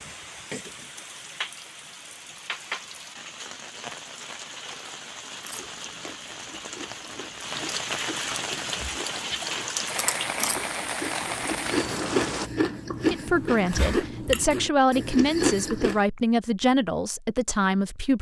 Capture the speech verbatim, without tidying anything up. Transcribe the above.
For granted that sexuality commences with the ripening of the genitals at the time of puberty.